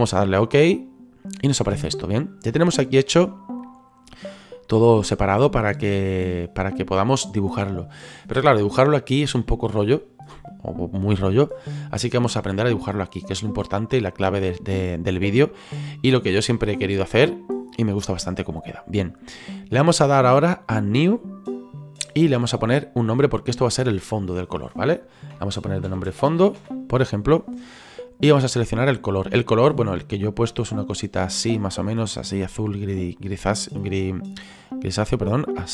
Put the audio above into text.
Vamos a darle a OK y nos aparece esto, ¿bien? Ya tenemos aquí hecho todo separado para que podamos dibujarlo. Pero claro, dibujarlo aquí es un poco rollo, o muy rollo, así que vamos a aprender a dibujarlo aquí, que es lo importante y la clave del vídeo y lo que yo siempre he querido hacer y me gusta bastante cómo queda. Bien, le vamos a dar ahora a New y le vamos a poner un nombre porque esto va a ser el fondo del color, ¿vale? Vamos a poner de nombre fondo, por ejemplo, y vamos a seleccionar el color. El color, bueno, el que yo he puesto es una cosita así, más o menos, así azul, grisáceo, perdón,